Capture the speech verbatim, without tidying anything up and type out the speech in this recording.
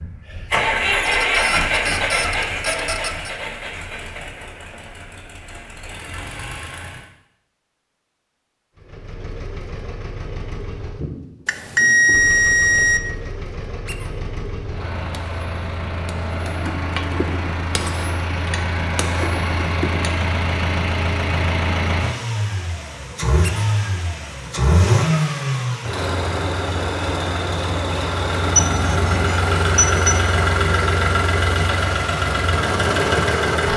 (no speech)